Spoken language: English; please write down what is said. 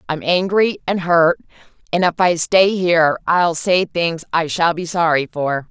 I'm angry and hurt, and if I stay here, I'll say things I shall be sorry for.